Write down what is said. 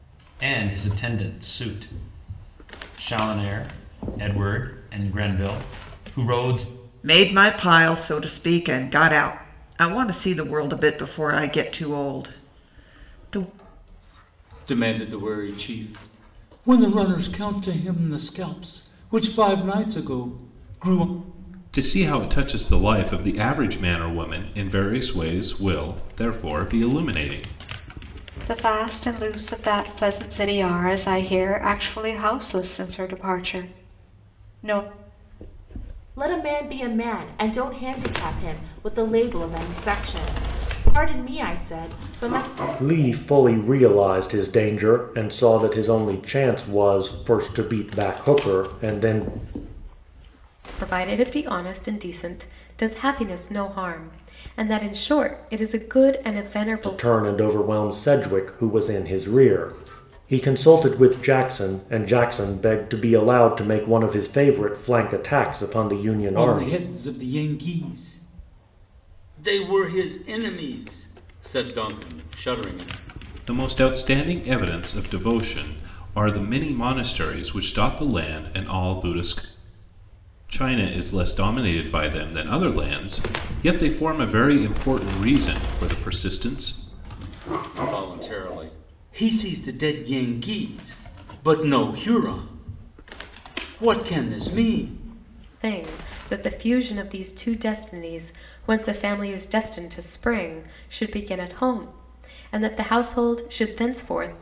and his attendant suit, Challoner, Edward, and Grenville, who rose, made my pile, so to speak, and got out. I want to see the world a bit before I get too old. Demanded the wary chief, when the runners count to him the scalps, which 5 nights ago grew to see how it touches the life of the average man or woman in various ways will, therefore, be illuminating. The fast and loose of that pleasant city are, as I hear, actually houseless since her departure. No. Let a man be a man, and don't handicap him with the label of any section. Pardon me, I said, but Lee fully realized his danger, and saw that his only chance was first to beat back Hooker, and then... Provided it be honest and decent, does happiness no harm, and that in short it is a good and a venerable... to turn and overwhelm Sedgwick, who was in his rear. He consulted with Jackson, and Jackson begged to be allowed to make one of his favorite flank attacks upon the Union Army. On the heads of the Yankees. They were his enemies, said Duncan, shuddering. The most outstanding evidence of devotion are the many monasteries which dot the land and all Buddhist. China is less dominated by them than other lands, yet they form a very important reason for the persistence. Voluntarily. He sees the dead Yankees, but no Huron. What can this mean? Thing that the fusion of these two destinies, whence a family is destined to spring, should begin at home, and that the household should thenceforth